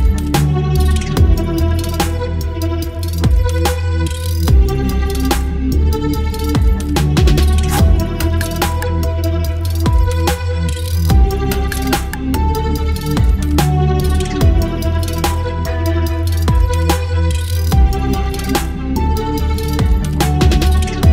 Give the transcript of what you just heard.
(no speech)